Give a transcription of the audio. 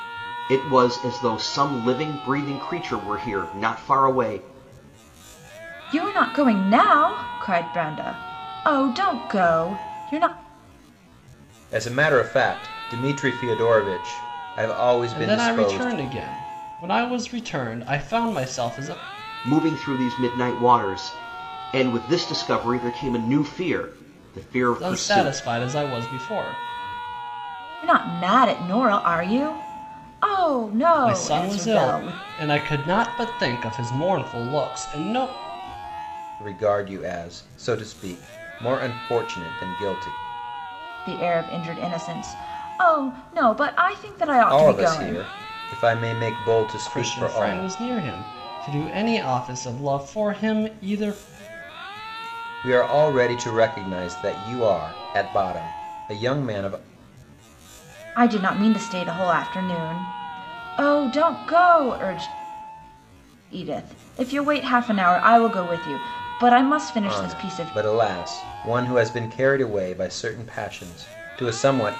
It was as though some living, breathing creature were here, not far away. "You're not going now," cried Brenda. "Oh, don't go. You're not..." As a matter of fact, Dmitri Fyodorovich, I've always been disposed... And then I returned again. When I was returned, I found myself as a... moving through these midnight waters. And with this discovery, there came a new fear. The fear of pursuit. Unsatisfied as I was before. "You're not mad at Nora, are you?" "Oh, no." My son was ill, and I could not but think of his mournful looks, and no... regard you as, so to speak, more unfortunate than guilty. The air of injured innocence. "Oh, no, but I think that I ought to be going." All of us here, if I may make bold to speak for all. Christian friend was near him, to do any office of love for him, either... We are all ready to recognize that you are, at bottom, a young man of... I did not mean to stay the whole afternoon. "Oh, don't go," urged Edith. "If you'll wait half an hour, I will go with you. But I must finish this piece of..." But alas, one who has been carried away by certain passions to a somewhat